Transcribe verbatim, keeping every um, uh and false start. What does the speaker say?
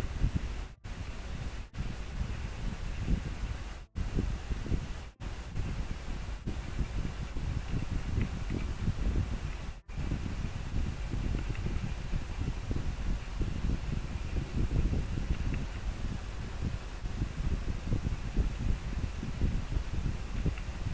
(no speech)